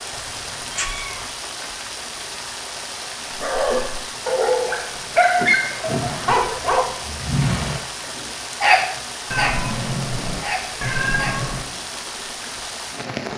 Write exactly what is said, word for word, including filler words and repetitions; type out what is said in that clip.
(no speech)